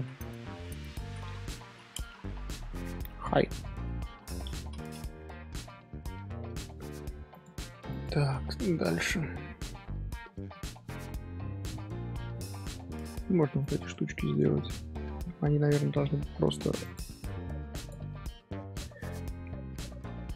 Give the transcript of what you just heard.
Хай. Так, дальше. Можно вот эти штучки сделать. Они, наверное, должны быть просто